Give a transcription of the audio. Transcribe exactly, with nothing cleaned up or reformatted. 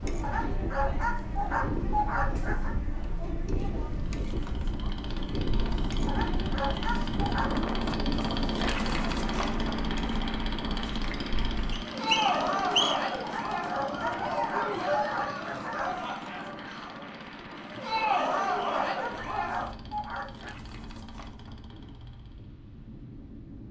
(no speech)